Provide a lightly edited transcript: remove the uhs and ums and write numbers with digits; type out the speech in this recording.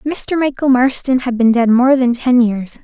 Mr. Michael Marston had been dead more than 10 years.